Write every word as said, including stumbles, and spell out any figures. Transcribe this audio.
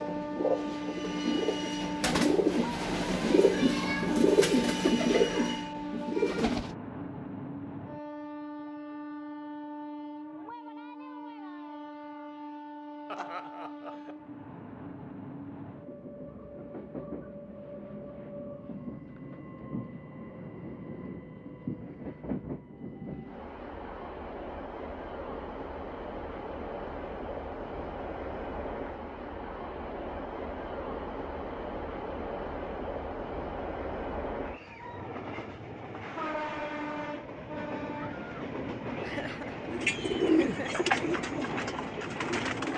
(no speech)